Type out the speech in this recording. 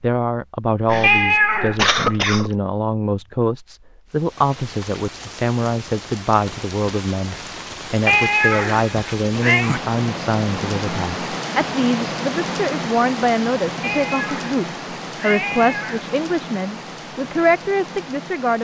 There are, about all these desert regions and along most coasts, little offices at which the samurai says goodbye to the world of men, and at which they arrive after their minimum time of silence is overpassed. At these, the visitor is warned by a notice to take off his boots, a request which Englishmen, with characteristic disregard